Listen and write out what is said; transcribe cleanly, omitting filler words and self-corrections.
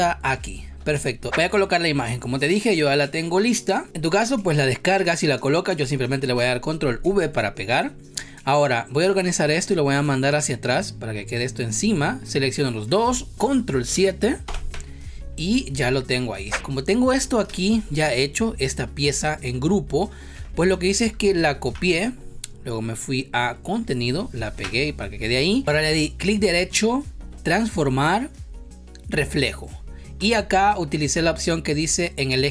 aquí. Perfecto, voy a colocar la imagen. Como te dije, yo ya la tengo lista. En tu caso, pues la descargas y la colocas. Yo simplemente le voy a dar control V para pegar. Ahora voy a organizar esto y lo voy a mandar hacia atrás para que quede esto encima. Selecciono los dos, control 7 y ya lo tengo ahí. Como tengo esto aquí ya hecho, esta pieza en grupo, pues lo que hice es que la copié. Luego me fui a contenido, la pegué para que quede ahí. Ahora le di clic derecho, transformar, reflejo. Y acá utilicé la opción que dice en el